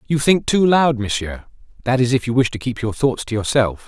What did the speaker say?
You think too loud, monsieur. That is if you wish to keep your thoughts to yourself.